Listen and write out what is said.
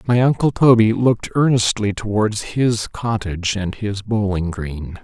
My Uncle Toby looked earnestly towards his cottage and his bowling green.